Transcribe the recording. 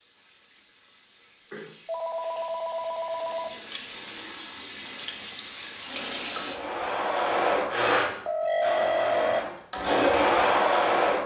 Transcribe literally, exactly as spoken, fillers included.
(no speech)